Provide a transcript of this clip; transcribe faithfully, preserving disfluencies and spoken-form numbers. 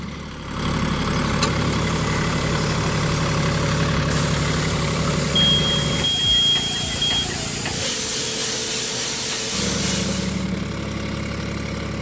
(no speech)